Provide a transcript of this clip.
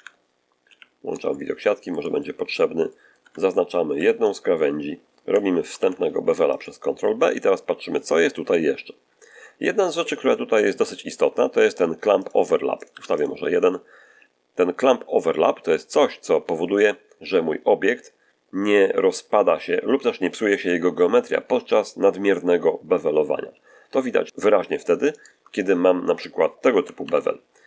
Włączam widok siatki, może będzie potrzebny. Zaznaczamy jedną z krawędzi, robimy wstępnego bezela przez Ctrl+B i teraz patrzymy, co jest tutaj jeszcze. Jedna z rzeczy, która tutaj jest dosyć istotna, to jest ten Clamp Overlap. Ustawię może jeden. Ten Clamp Overlap to jest coś, co powoduje, że mój obiekt nie rozpada się lub też nie psuje się jego geometria podczas nadmiernego bevelowania. To widać wyraźnie wtedy, kiedy mam na przykład tego typu bevel.